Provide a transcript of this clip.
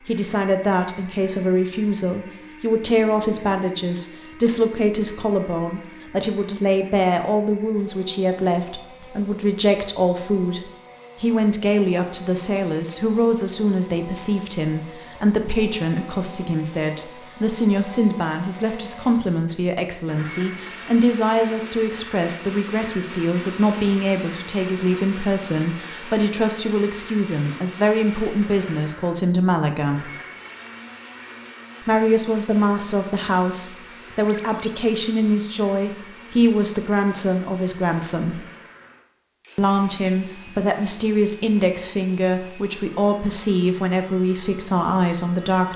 He decided that, in case of a refusal, he would tear off his bandages, dislocate his collarbone, that he would lay bare all the wounds which he had left, and would reject all food. He went gaily up to the sailors, who rose as soon as they perceived him, and the patron, accosting him, said, "The Signor Sindbad has left his compliments for your Excellency, and desires us to express the regret he feels at not being able to take his leave in person, but he trusts you will excuse him, as very important business calls him to Malaga." Marius was the master of the house. There was abdication in his joy. He was the grandson of his grandson. Alarmed him by that mysterious index finger which we all perceive whenever we fix our eyes on the darkness.